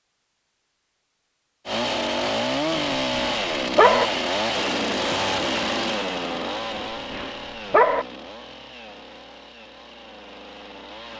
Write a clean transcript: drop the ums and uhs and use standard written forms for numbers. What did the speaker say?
(no speech)